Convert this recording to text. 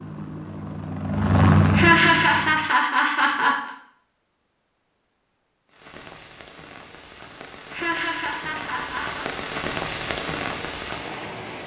(no speech)